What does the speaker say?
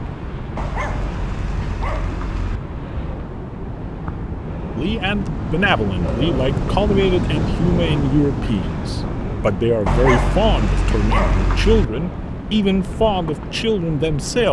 And benevolently, like cultivated and humane Europeans. But they are very fond of tormenting children, even fond of children themselves.